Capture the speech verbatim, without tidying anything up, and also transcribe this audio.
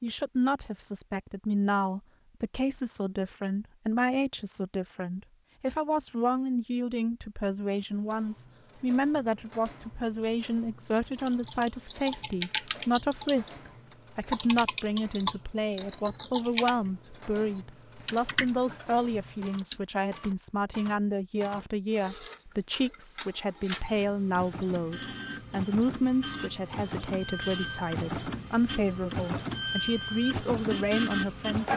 You should not have suspected me now. The case is so different, and my age is so different. If I was wrong in yielding to persuasion once, remember that it was to persuasion exerted on the side of safety, not of risk. I could not bring it into play. It was overwhelmed, buried, lost in those earlier feelings which I had been smarting under year after year. The cheeks, which had been pale, now glowed, and the movements, which had hesitated, were decided, unfavorable, and she had grieved over the rain on her friend's